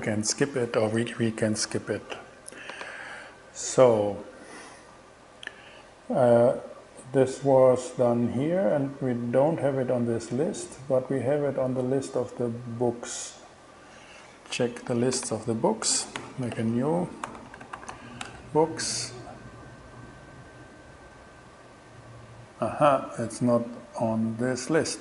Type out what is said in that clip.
can skip it, or we can skip it. So this was done here, and we don't have it on this list, but we have it on the list of the books. Check the lists of the books, make a new books. Aha, it's not on this list.